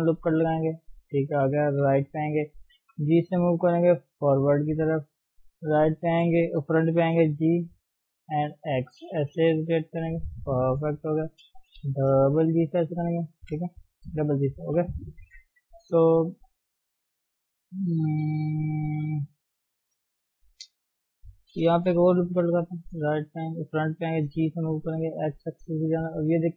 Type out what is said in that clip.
Loop cut लगाएंगे। ठीक है, आगे राइट पे आएंगे, जी से मूव करेंगे फॉरवर्ड की तरफ, राइट पे आएंगे, फ्रंट पे आएंगे, जी एंड एक्स ऐसे रोटेट करेंगे। परफेक्ट हो गया। डबल जी से ऐसे करेंगे। ठीक है, डबल जी से। ओके, सो यहाँ पे एक और लूप कट लगाते हैं। राइट पे आएंगे, फ्रंट पे आएंगे, जी से मूव करेंगे, एक्स एक्सिस भी जाना। अब ये देखिए